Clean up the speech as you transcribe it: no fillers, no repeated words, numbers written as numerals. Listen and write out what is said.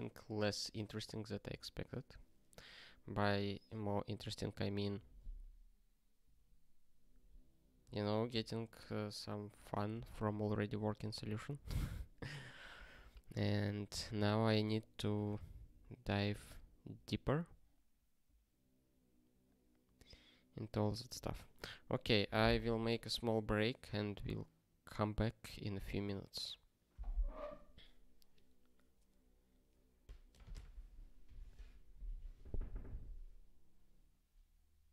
less interesting than I expected. By more interesting, I mean, you know, getting some fun from already working solution. And now I need to dive deeper into all that stuff. Okay, I will make a small break and we'll come back in a few minutes.